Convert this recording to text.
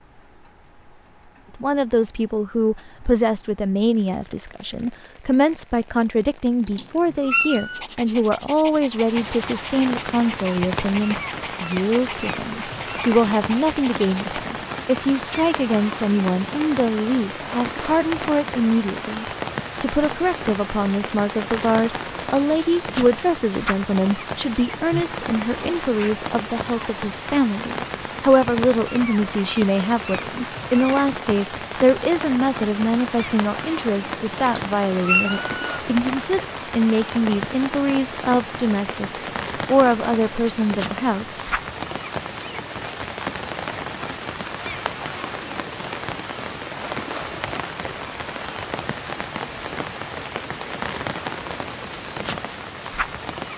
One of those people who, possessed with a mania of discussion, commence by contradicting before they hear, and who are always ready to sustain the contrary opinion, yield to him. You will have nothing to gain with him. If you strike against anyone in the least, ask pardon for it immediately. To put a corrective upon this mark of regard, a lady who addresses a gentleman should be earnest in her inquiries of the health of his family, however little intimacy she may have with him. In the last case, there is a method of manifesting our interest without violating etiquette. It consists in making these inquiries of domestics, or of other persons of the house.